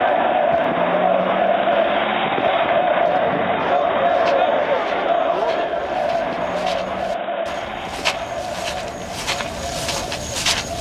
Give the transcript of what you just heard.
(no speech)